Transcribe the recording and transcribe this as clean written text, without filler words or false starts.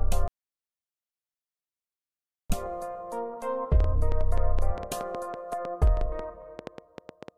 (no speech)